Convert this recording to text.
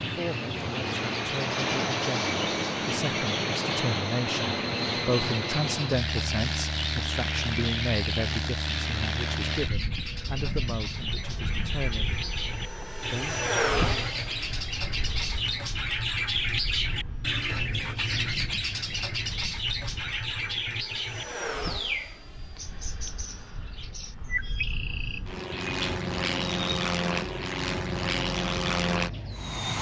For him was the determinable objective, the second was determination, both in a transcendental sense, abstraction being made of every difference in that which was given, and of the mode in which it was determined.